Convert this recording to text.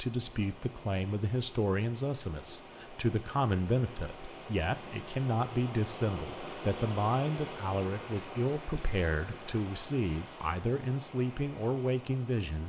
to dispute the claim of the historian Zosimus to the common benefit. Yet it cannot be dissembled that the mind of Alaric was ill prepared to receive, either in sleeping or waking vision,